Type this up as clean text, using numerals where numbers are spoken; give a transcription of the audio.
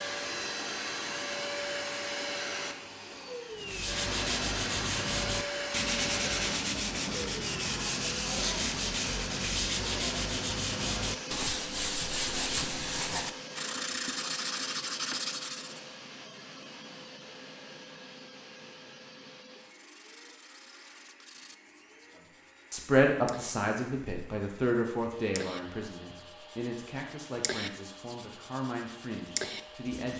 Spread up the sides of the pit by the third or fourth day of our imprisonment, in its cactus-like branches formed a carmine fringe to the edge